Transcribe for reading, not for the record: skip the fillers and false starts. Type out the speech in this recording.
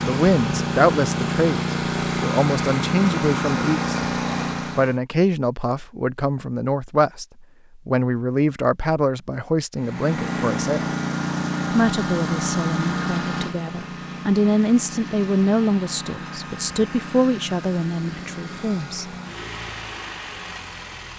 The winds, doubtless the trades, were almost unchangeably from the east, but an occasional puff would come from the northwest, when we relieved our paddlers by hoisting a blanket for a sail. Matagordy solemnly crowded together, and in an instant they were no longer stalks, but stood before each other in their natural forms.